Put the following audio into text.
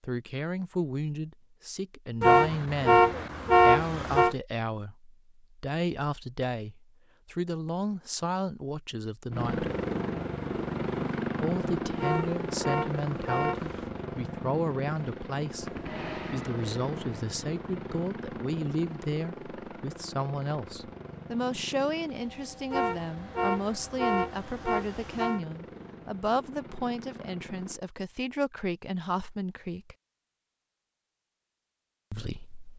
through caring for wounded, sick and dying men, hour after hour, day after day, through the long, silent watches of the night. All the tender sentimentality we throw around a place is the result of the sacred thought that we lived there with someone else. The most showy and interesting of them are mostly in the upper part of the cañon, above the point of entrance of Cathedral Creek and Hoffman Creek.